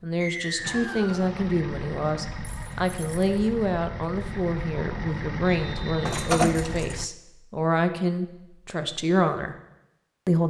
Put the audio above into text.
And there's just two things I can do, Moneywaws. I can lay you out on the floor here with your brains running over your face, or I can trust to your honor. Hold